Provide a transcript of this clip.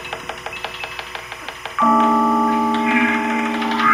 (no speech)